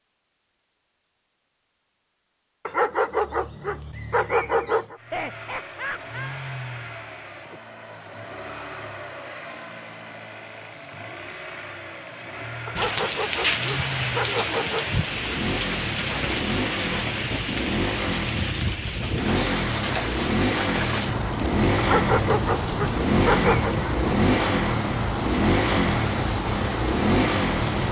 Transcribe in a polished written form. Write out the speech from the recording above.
(no speech)